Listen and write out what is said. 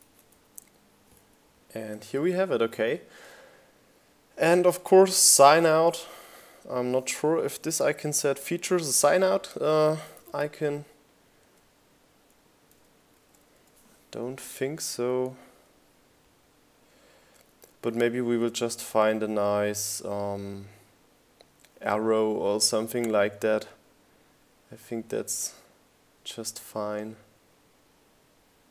And here we have it, okay. And of course, sign out. I'm not sure if this icon set features a sign out icon. Don't think so. But maybe we will just find a nice arrow or something like that. I think that's just fine.